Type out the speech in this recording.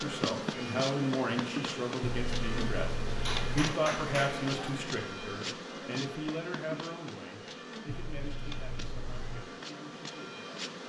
herself and how in the morning she struggled against getting dressed. He thought perhaps he was too strict with her, and if he let her have her own way, they could manage to be happy somehow together.